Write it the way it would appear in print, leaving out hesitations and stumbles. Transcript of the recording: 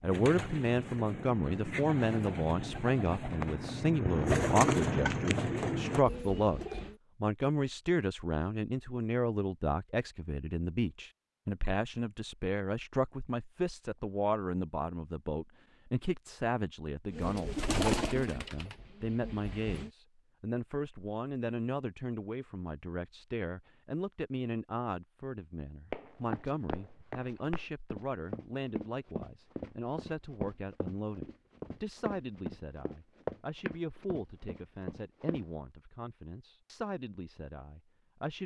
At a word of command from Montgomery, the 4 men in the launch sprang up and with singularly awkward gestures struck the lugs. Montgomery steered us round and into a narrow little dock excavated in the beach. In a passion of despair, I struck with my fists at the water in the bottom of the boat and kicked savagely at the gunwale. As I stared at them, they met my gaze. And then first one and then another turned away from my direct stare and looked at me in an odd, furtive manner. Montgomery, having unshipped the rudder, landed likewise, and all set to work at unloading. "Decidedly," said I should be a fool to take offense at any want of confidence. "Decidedly," said I should